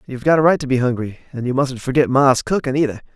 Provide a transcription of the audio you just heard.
You've got a right to be hungry, and you mustn't forget Ma's cooking either.